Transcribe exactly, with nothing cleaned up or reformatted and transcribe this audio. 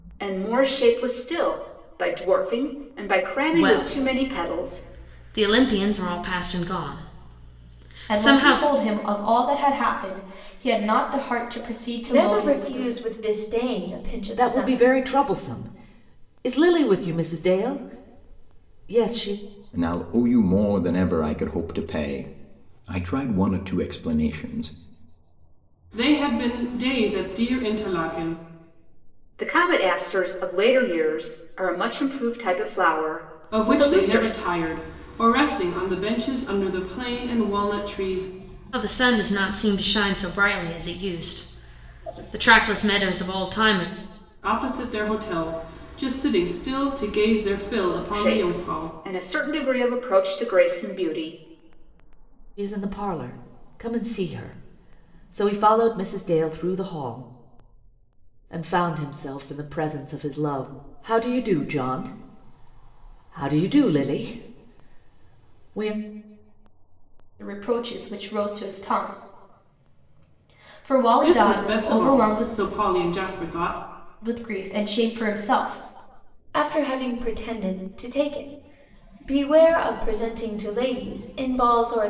and more shapeless still, by dwarfing and by cramming well, with too many petals. The Olympians are all past and gone. And Somehow, when he told him of all that had happened, he had not the heart to proceed to Never refuse with disdain a pinch of That sun. will be very troublesome. Is Lily with you, Missus Dale? Yes, she... And I'll owe you more than ever I could hope to pay. I tried one or two explanations. They had been days at dear Interlaken. The comet asters of later years are a much improved type of flower, of which they never tired, or resting on the benches under the plane and walnut trees. Well, the sun does not seem to shine so brightly as it used. The trackless meadows of old time opposite their hotel, just sitting still to gaze their fill upon Shape, the Jungfrau. And a certain degree of approach to grace and beauty. She's in the parlor. Come and see her. So he followed Missus Dale through the hall, and found himself in the presence of his love. How do you do, John? How do you do, Lily? We... The reproaches which rose to his tongue. For while he died, was overwhelmed with, so Polly and Jasper thought, with grief and shame for himself, after having pretended to take it. Beware of presenting to ladies, in balls or